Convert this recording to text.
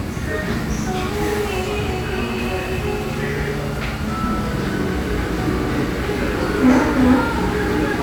(no speech)